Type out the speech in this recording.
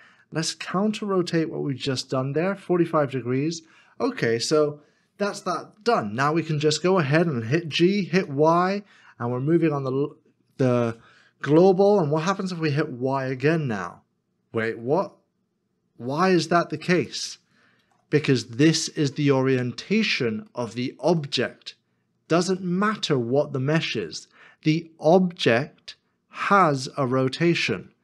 Let's counter-rotate what we've just done there, 45 degrees. Okay, so that's that done. Now we can just go ahead and hit G, hit Y, and we're moving on the global. And what happens if we hit Y again now? Wait, what? Why is that the case? Because this is the orientation of the object. Doesn't matter what the mesh is. The object has a rotation.